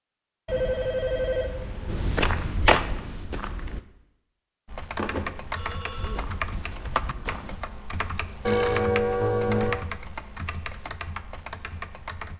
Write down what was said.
(no speech)